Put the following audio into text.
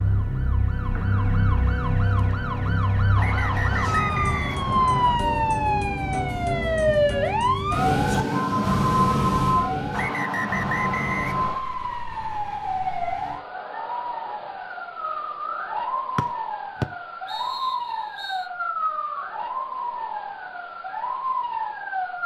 (no speech)